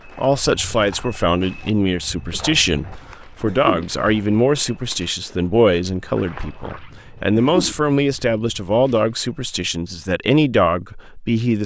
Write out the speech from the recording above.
All such flights were founded in mere superstition, for dogs are even more superstitious than boys and colored people. And the most firmly established of all dog superstitions is that any dog, be he the